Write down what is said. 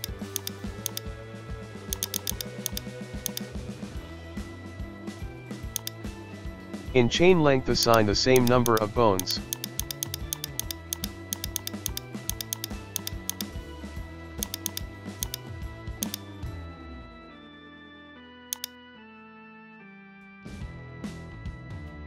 In chain length, assign the same number of bones.